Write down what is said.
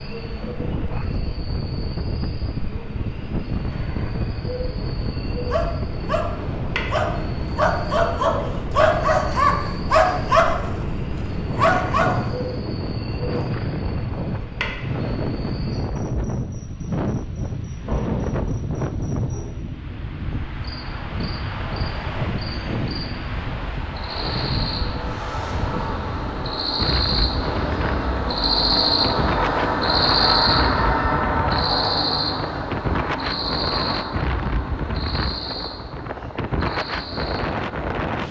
(no speech)